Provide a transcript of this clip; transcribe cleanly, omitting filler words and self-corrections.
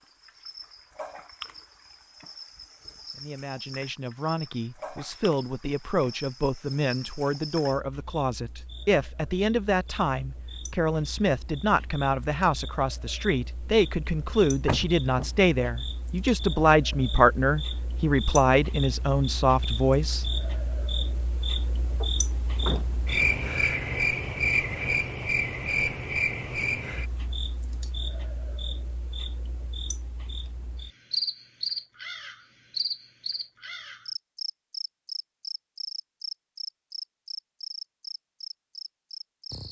And the imagination of Röneke was filled with the approach of both the men toward the door of the closet. If, at the end of that time, Caroline Smith did not come out of the house across the street, they could conclude that she did not stay there. "You just oblige me, partner," he replied in his own soft voice.